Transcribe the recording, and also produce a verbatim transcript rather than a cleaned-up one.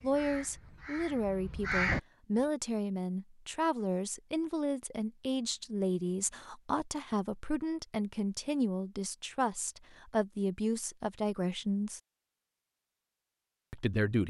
lawyers, literary people, military men, travelers, invalids, and aged ladies ought to have a prudent and continual distrust of the abuse of digressions. Their duty.